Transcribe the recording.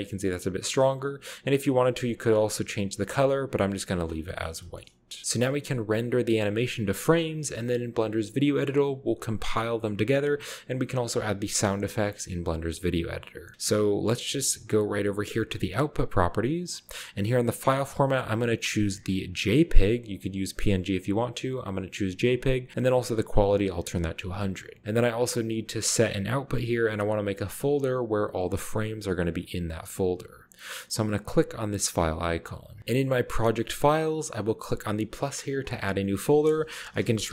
You can see that's a bit stronger, and if you wanted to, you could also change the color, but I'm just going to leave it as white. So now we can render the animation to frames, and then in Blender's video editor, we'll compile them together, and we can also add the sound effects in Blender's video editor. So let's just go right over here to the output properties, and here in the file format, I'm going to choose the JPEG. You could use PNG if you want to. I'm going to choose JPEG, and then also the quality, I'll turn that to 100. And then I also need to set an output here, and I want to make a folder where all the frames are going to be in that folder. So I'm going to click on this file icon, and in my project files, I will click on the plus here to add a new folder. I can just